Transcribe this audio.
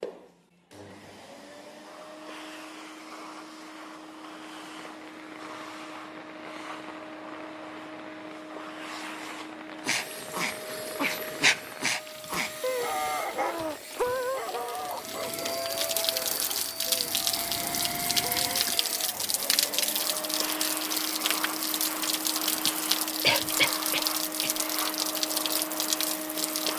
(no speech)